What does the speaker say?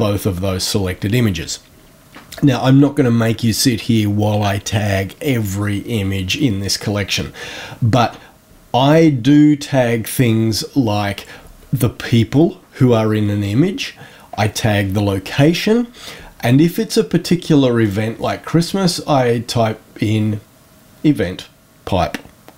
both of those selected images. Now, I'm not going to make you sit here while I tag every image in this collection, but I do tag things like the people who are in an image. I tag the location, and if it's a particular event like Christmas, I type in event pipe